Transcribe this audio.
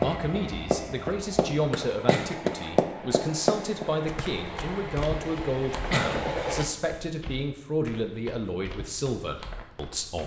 Archimedes, the greatest geometer of antiquity, was consulted by the king in regard to a gold pan suspected of being fraudulently alloyed with silver.